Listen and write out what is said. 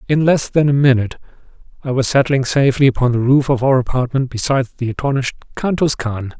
In less than a minute, I was settling safely upon the roof of our apartment beside the tarnished Cantus Kahn.